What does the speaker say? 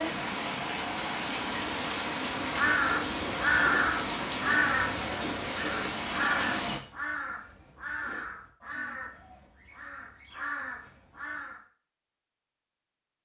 (no speech)